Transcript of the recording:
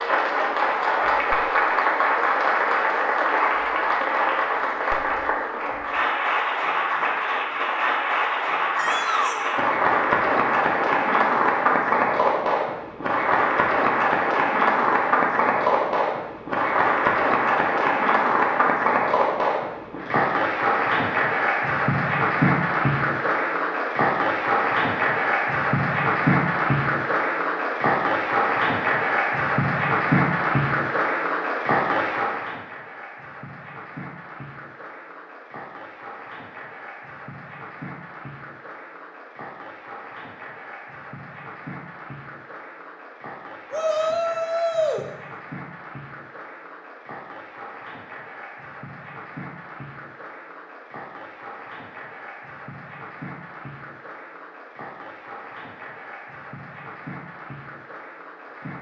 (no speech)